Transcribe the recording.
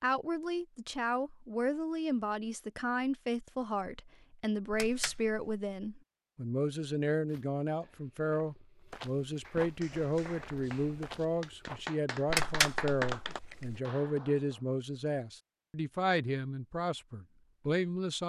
Outwardly, the Chow worthily embodies the kind, faithful heart and the brave spirit within. When Moses and Aaron had gone out from Pharaoh, Moses prayed to Jehovah to remove the frogs which he had brought upon Pharaoh, and Jehovah did as Moses asked. He defied him and prospered. Blameless